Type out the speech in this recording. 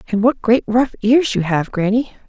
And what great rough ears you have, Granny.